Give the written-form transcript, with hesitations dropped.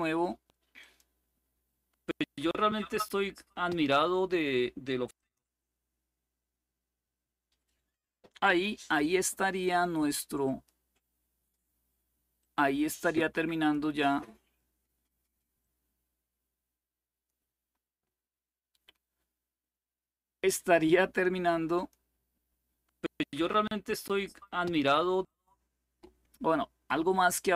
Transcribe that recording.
nuevo, pues yo realmente estoy admirado de lo... Ahí estaría nuestro... Ahí estaría terminando ya pues yo realmente estoy admirado. Bueno, algo más que